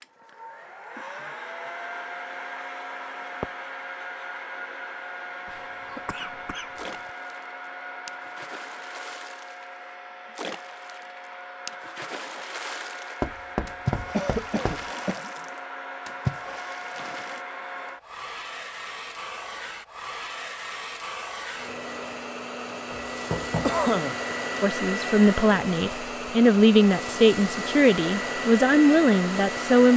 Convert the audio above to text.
Forces from the Palatinate, and of leaving that state in security, was unwilling that so